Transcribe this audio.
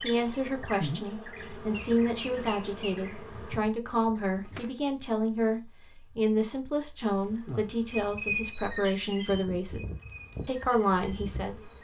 He answered her Mhm. questions, and seeing that she was agitated, trying to calm her, he began telling her in the simplest tone the details of his preparation for the races. "Take our line," he said.